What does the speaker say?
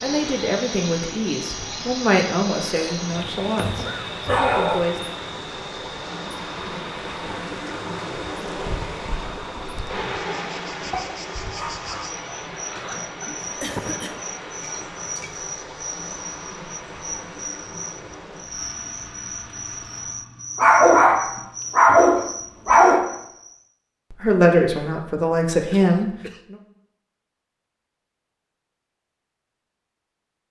And they did everything with ease. One might almost say with nonchalance. So good boys. Her letters were not for the likes of him.